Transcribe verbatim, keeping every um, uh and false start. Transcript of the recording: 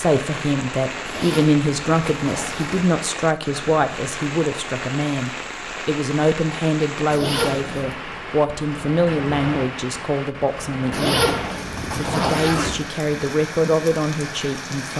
Say for him that, even in his drunkenness, he did not strike his wife as he would have struck a man. It was an open-handed blow he gave her, what in familiar language is called a box on the ear. And for days she carried the record of it on her cheek and